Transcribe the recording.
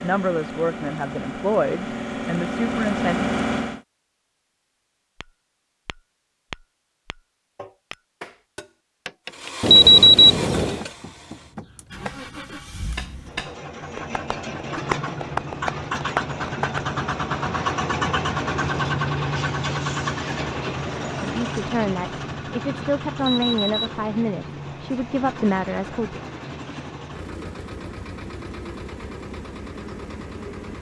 Numberless workmen have been employed, and the superintendent... It used to turn that if it still kept on raining another 5 minutes, she would give up the matter as hopeless.